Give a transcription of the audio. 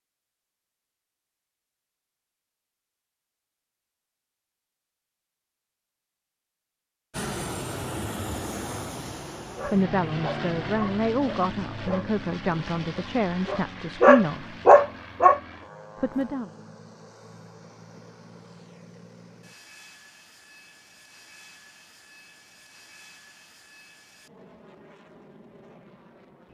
When the bell on the stove rang, they all got up, and Coco jumped onto the chair and snapped the screen off. But Madame...